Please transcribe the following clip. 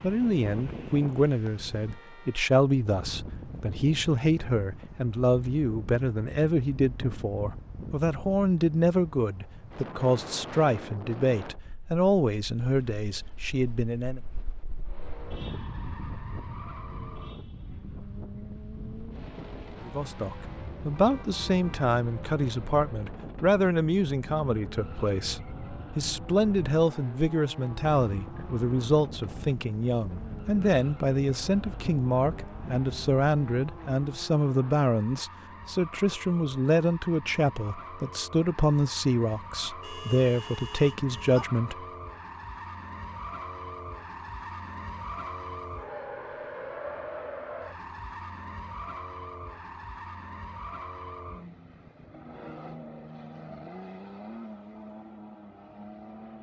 But in the end Queen Guenever said: It shall be thus, but he shall hate her and love you better than ever he did tofore. For that horn did never good, but caused strife and debate, and always in her days she had been an enemy. Vostok. About the same time in Cutty's apartment rather an amusing comedy took place. His splendid health and vigorous mentality were the results of thinking young. And then, by the assent of King Mark, and of Sir Andred, and of some of the barons, Sir Tristram was led unto a chapel that stood upon the sea rocks, there for to take his judgment.